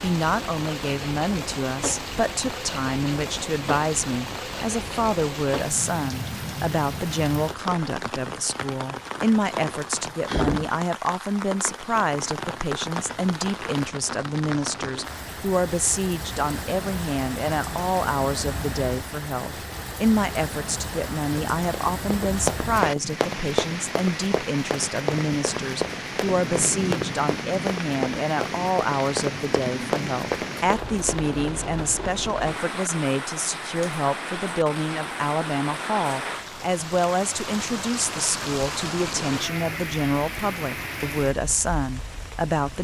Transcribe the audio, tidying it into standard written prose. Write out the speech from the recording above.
He not only gave money to us, but took time in which to advise me, as a father would a son, about the general conduct of the school. In my efforts to get money, I have often been surprised at the patience and deep interest of the ministers, who are besieged on every hand and at all hours of the day for help. In my efforts to get money, I have often been surprised at the patience and deep interest of the ministers, who are besieged on every hand and at all hours of the day for help. At these meetings, a special effort was made to secure help for the building of Alabama Hall, as well as to introduce the school to the attention of the general public. Would a son about the